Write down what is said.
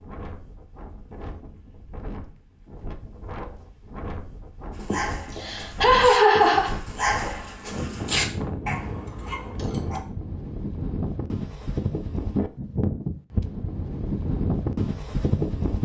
(no speech)